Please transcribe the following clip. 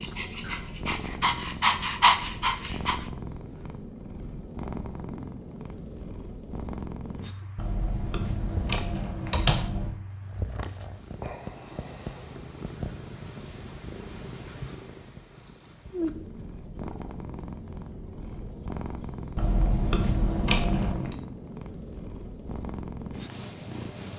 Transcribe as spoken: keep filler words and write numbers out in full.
(no speech)